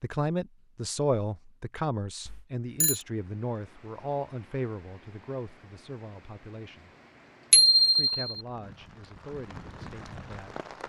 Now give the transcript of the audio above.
The climate, the soil, the commerce, and the industry of the North were all unfavorable to the growth of the servile population. Hickory Cabin Lodge is authority for the state of Nevada.